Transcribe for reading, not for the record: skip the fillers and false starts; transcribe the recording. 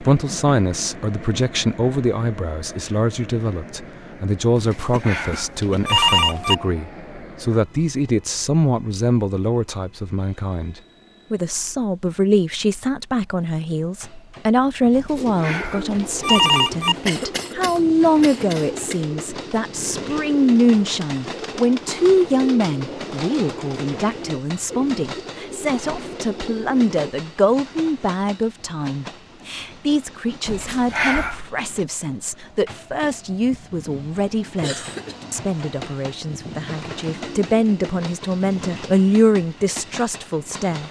Frontal sinus, or the projection over the eyebrows, is largely developed, and the jaws are prognathous to an effeminate degree, so that these idiots somewhat resemble the lower types of mankind. With a sob of relief, she sat back on her heels, and after a little while got unsteadily to her feet. How long ago it seems, that spring noonshine, when two young men, we'll call them Dactyl and Spondy, set off to plunder the golden bag of time. These creatures had an oppressive sense that first youth was already fled. Suspended operations with the handkerchief to bend upon his tormentor a luring, distrustful stare,